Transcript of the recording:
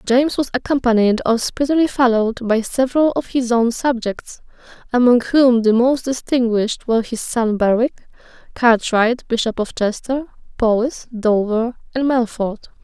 James was accompanied or speedily followed by several of his own subjects, among whom the most distinguished were his son Berwick, Cartwright, Bishop of Chester, Powis, Dover, and Melfort.